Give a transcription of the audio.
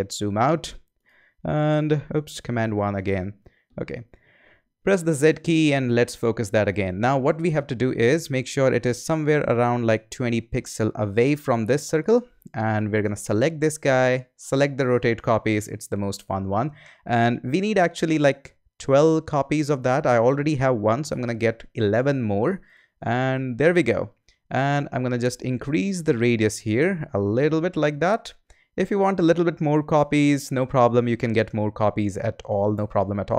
Let's zoom out and oops, command 1 again. Okay, press the Z key and let's focus that again. Now what we have to do is make sure it is somewhere around like 20 pixels away from this circle, and we're going to select this guy, select the rotate copies. It's the most fun one, and we need actually like 12 copies of that. I already have one, so I'm going to get 11 more, and there we go. And I'm going to just increase the radius here a little bit like that. If you want a little bit more copies, no problem, you can get more copies at all, no problem at all.